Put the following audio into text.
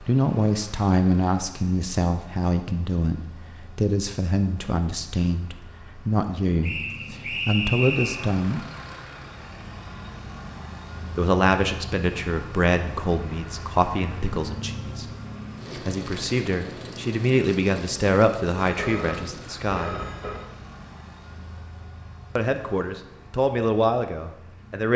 Do not waste time in asking yourself how he can do it. That is for him to understand, not you. Until it is done. There was a lavish expenditure of bread and cold meats, coffee and pickles and cheese. As he perceived her, she had immediately begun to stare up through the high tree branches at the sky. Headquarters told me a little while ago, and they're